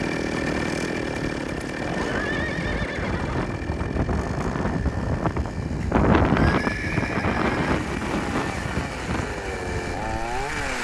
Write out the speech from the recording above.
(no speech)